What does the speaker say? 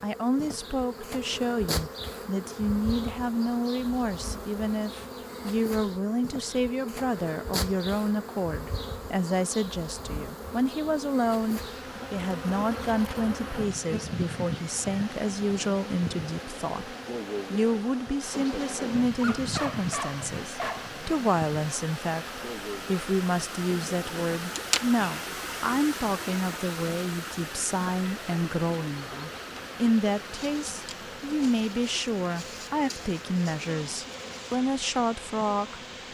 I only spoke to show you that you need have no remorse, even if you were willing to save your brother of your own accord, as I suggest to you. When he was alone, he had not gone 20 paces before he sank as usual into deep thought. You would be simply submitting to circumstances, to violence in fact, if we must use that word. No, I'm talking of the way you keep sighing and growing. In that case, you may be sure I have taken measures. When a short frog